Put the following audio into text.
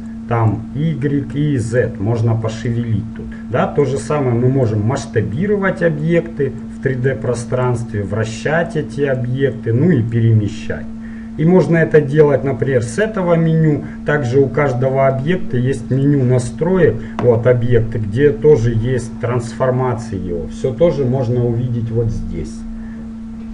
там Y и Z можно пошевелить тут. Да? То же самое мы можем масштабировать объекты в 3D пространстве, вращать эти объекты, ну и перемещать. И можно это делать, например, с этого меню. Также у каждого объекта есть меню настроек, вот объекты, где тоже есть трансформации его. Все тоже можно увидеть вот здесь.